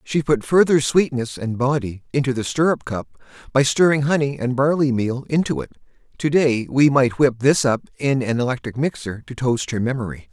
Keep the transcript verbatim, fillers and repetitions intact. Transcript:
She put further sweetness and body into the stirrup cup by stirring honey and barley meal into it. Today we might whip this up in an electric mixer to toast her memory.